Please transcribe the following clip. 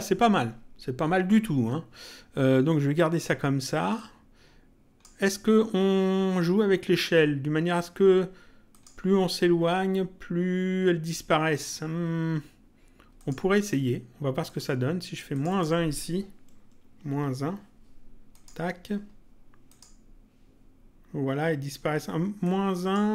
c'est pas mal. C'est pas mal du tout. Hein. Donc je vais garder ça comme ça. Est-ce qu'on joue avec l'échelle d'une manière à ce que plus on s'éloigne, plus elles disparaissent? On pourrait essayer. On va voir ce que ça donne. Si je fais -1 ici, -1, tac. Voilà, elles disparaissent. -1.